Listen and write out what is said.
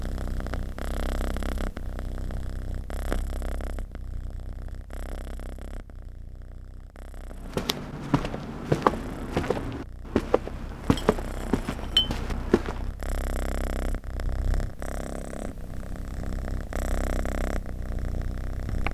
(no speech)